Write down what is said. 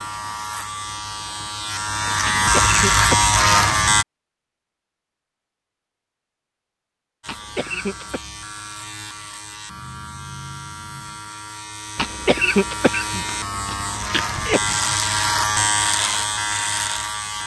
(no speech)